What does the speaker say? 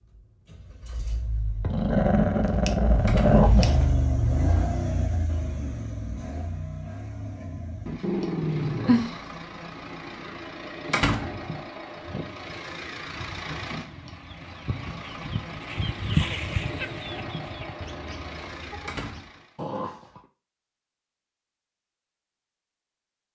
(no speech)